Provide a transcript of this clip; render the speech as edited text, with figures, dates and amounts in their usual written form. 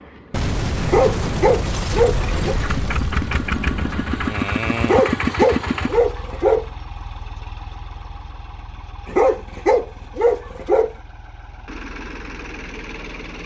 (no speech)